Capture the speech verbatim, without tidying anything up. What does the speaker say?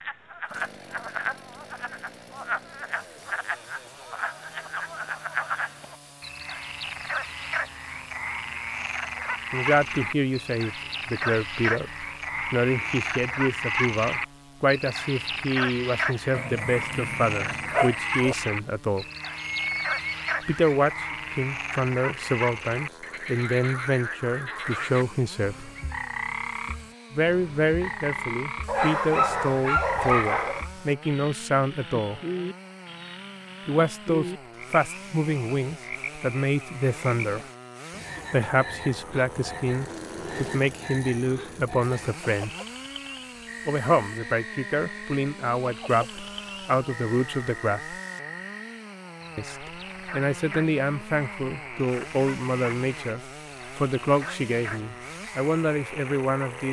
I'm glad to hear you say it, declared Peter, nodding his head with approval, quite as if he was himself the best of fathers, which he isn't at all. Peter watched him thunder several times, and then ventured to show himself. Very, very carefully, Peter stole forward, making no sound at all. It was those fast-moving wings that made the thunder. Perhaps his black skin would make him be looked upon as a friend. "Over home," replied Peter, pulling out what grabbed out of the roots of the grass. "And I certainly am thankful to old Mother Nature for the cloak she gave me. I wonder if every one of these